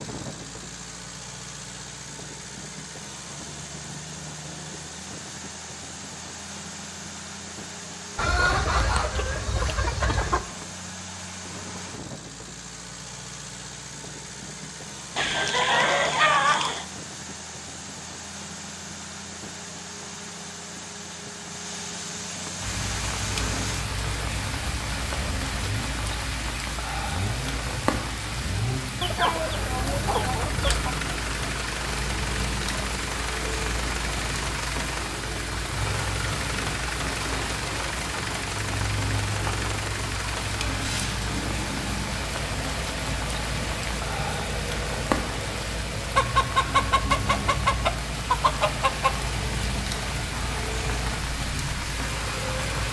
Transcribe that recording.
(no speech)